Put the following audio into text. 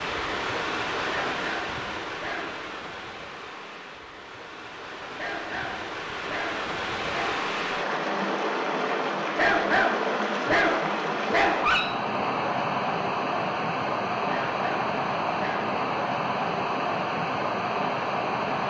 (no speech)